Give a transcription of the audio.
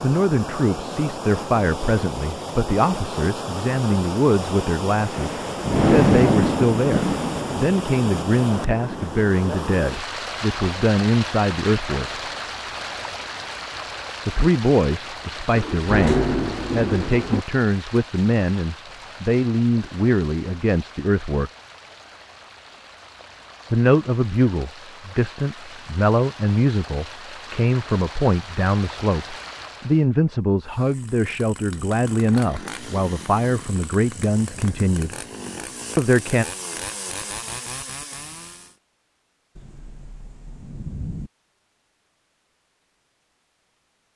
The Northern troops ceased their fire presently, but the officers, examining the woods with their glasses, said they were still there. Then came the grim task of burying the dead, which was done inside the earthwork. The three boys, despite their rank, had been taking turns with the men, and they leaned wearily against the earthwork. The note of a bugle, distant, mellow, and musical, came from a point down the slope. The Invincibles hugged their shelter gladly enough, while the fire from the great guns continued. Of their camp.